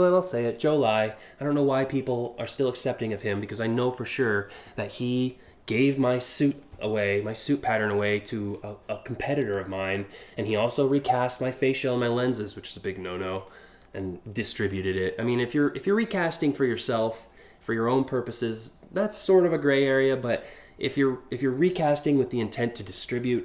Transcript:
And I'll say it, Joe Lai, I don't know why people are still accepting of him, because I know for sure that he gave my suit pattern away to a competitor of mine, and he also recast my face shell and my lenses, which is a big no-no, and distributed it. I mean, if you're recasting for yourself, for your own purposes, that's sort of a gray area, but if you're recasting with the intent to distribute,